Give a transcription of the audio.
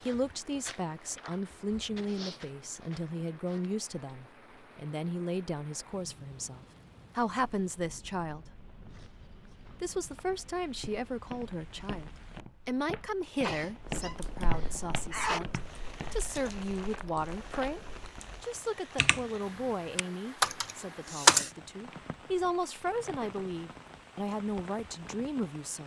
He looked these facts unflinchingly in the face until he had grown used to them, and then he laid down his course for himself. How happens this, child? This was the first time she ever called her a child. Am I come hither, said the proud, saucy slut, to serve you with water, pray? Just look at that poor little boy, Amy, said the taller of the two. He's almost frozen, I believe. And I had no right to dream of you so.